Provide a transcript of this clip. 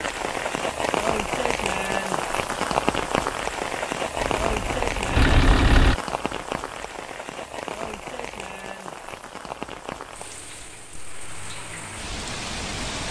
(no speech)